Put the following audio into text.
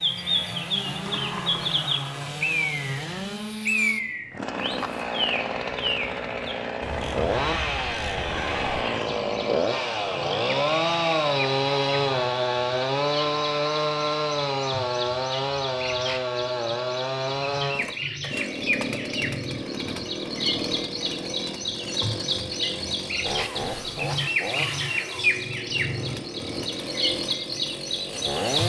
(no speech)